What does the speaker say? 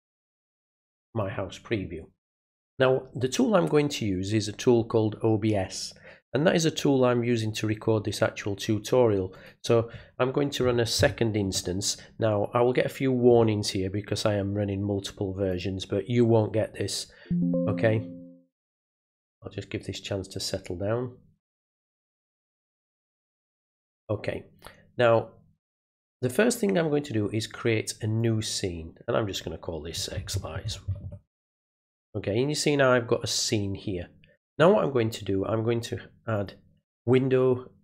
My House Preview. Now, the tool I'm going to use is a tool called OBS, and that is a tool I'm using to record this actual tutorial. So I'm going to run a second instance. Now, I will get a few warnings here because I am running multiple versions, but you won't get this, okay? I'll just give this chance to settle down. Okay, now the first thing I'm going to do is create a new scene, and I'm just going to call this X-Lies. Okay, and you see now I've got a scene here. Now what I'm going to do, I'm going to add window